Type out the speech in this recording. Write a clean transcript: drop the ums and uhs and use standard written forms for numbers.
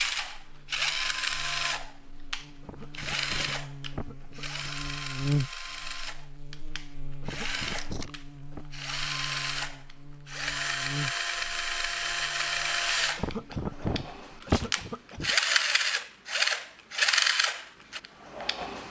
(no speech)